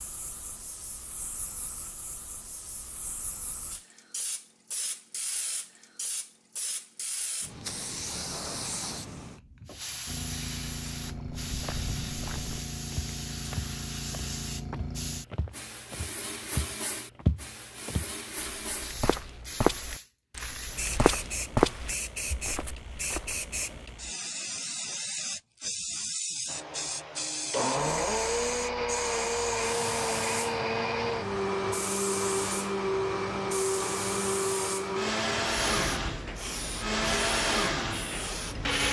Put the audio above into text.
(no speech)